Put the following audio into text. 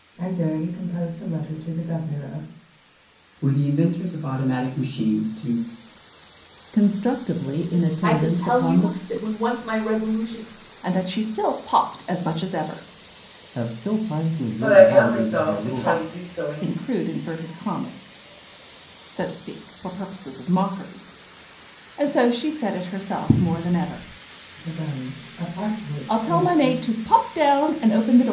and there he composed a letter to the governor of "Were the inventors of automatic machines to constructively in attendance upon..." I can tell you that was once my resolution, and that she still popped as much as ever. I'm still trying to... But I am resolved to try to do so in crude inverted commas, so to speak, for purposes of mockery. And so she said it herself more than ever. I'll tell my maid to pop down and open the door.